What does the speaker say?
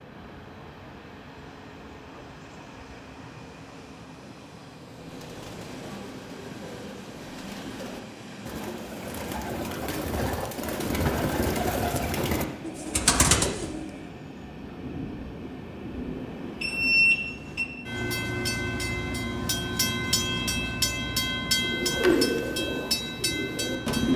(no speech)